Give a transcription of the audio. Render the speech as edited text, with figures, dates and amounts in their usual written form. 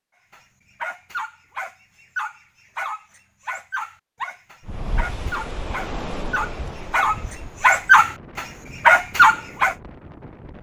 (no speech)